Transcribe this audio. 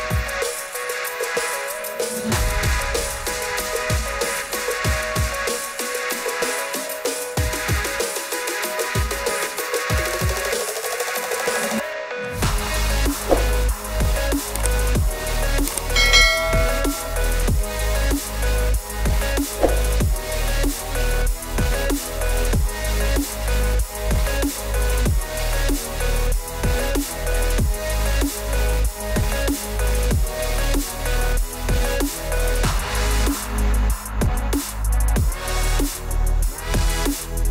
(no speech)